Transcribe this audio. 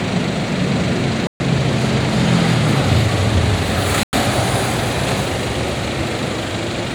(no speech)